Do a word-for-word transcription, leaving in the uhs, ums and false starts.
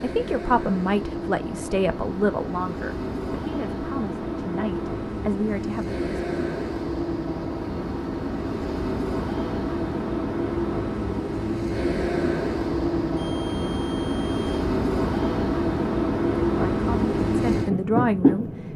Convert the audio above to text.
I think your papa might have let you stay up a little longer, but he has promised me tonight, as we are to have a visit. My coffee had set in the drawing room,